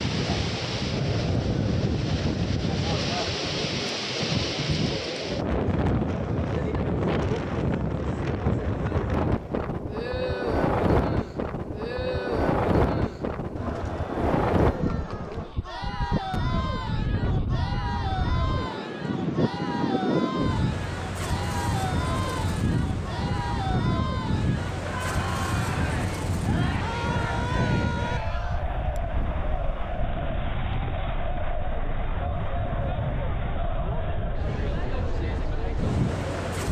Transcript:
(no speech)